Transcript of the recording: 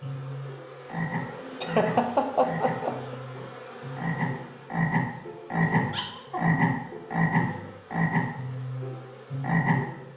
(no speech)